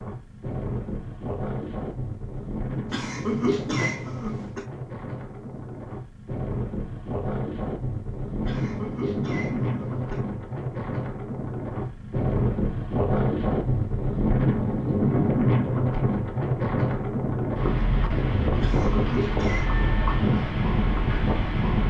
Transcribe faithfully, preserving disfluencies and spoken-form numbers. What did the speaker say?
(no speech)